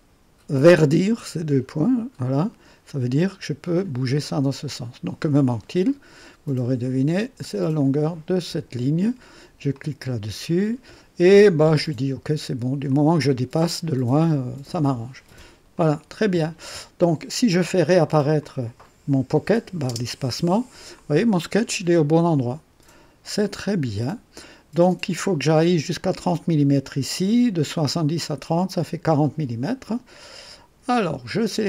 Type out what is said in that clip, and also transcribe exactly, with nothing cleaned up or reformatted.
Verdir, ces deux points, voilà, ça veut dire que je peux bouger ça dans ce sens. Donc que me manque-t-il? Vous l'aurez deviné, c'est la longueur de cette ligne. Je clique là-dessus et bah, je dis ok, c'est bon, du moment que je dépasse de loin, euh, ça m'arrange. Voilà, très bien. Donc si je fais réapparaître mon pocket, barre d'espacement, vous voyez, mon sketch il est au bon endroit. C'est très bien. Donc il faut que j'aille jusqu'à trente millimètres ici, de soixante-dix à trente, ça fait quarante millimètres. Alors je sélectionne